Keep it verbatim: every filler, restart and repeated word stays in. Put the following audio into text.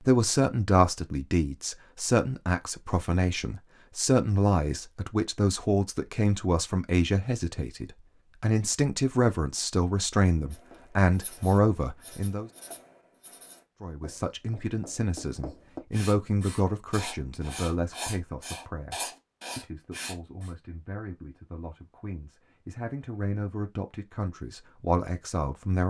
There were certain dastardly deeds, certain acts of profanation, certain lies at which those hordes that came to us from Asia hesitated. An instinctive reverence still restrained them, and, moreover, in those destroy with such impudent cynicism, invoking the God of Christians in a burlesque pathos of prayer. The duty that falls almost invariably to the lot of queens is having to reign over adopted countries while exiled from their